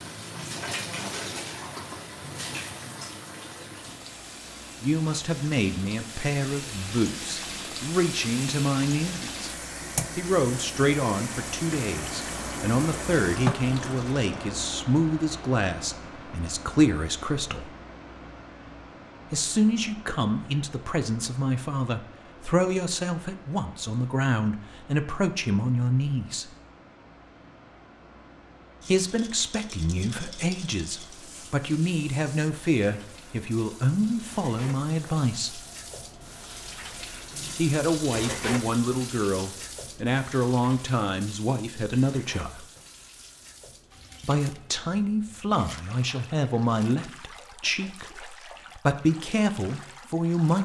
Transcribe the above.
You must have made me a pair of boots, reaching to my knees. He rode straight on for 2 days, and on the third he came to a lake as smooth as glass and as clear as crystal. As soon as you come into the presence of my father, throw yourself at once on the ground and approach him on your knees. He has been expecting you for ages, but you need have no fear if you will only follow my advice. He had a wife and 1 little girl, and after a long time his wife had another child. By a tiny fly I shall have on my left cheek, but be careful, for you might